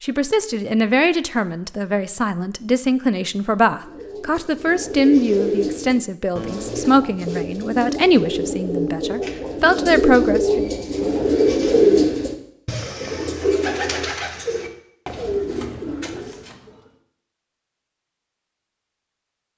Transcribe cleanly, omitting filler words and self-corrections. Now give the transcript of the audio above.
She persisted in a very determined, though very silent, disinclination for Bath, caught the first dim view of the extensive buildings, smoking in rain, without any wish of seeing them better, felt their progress.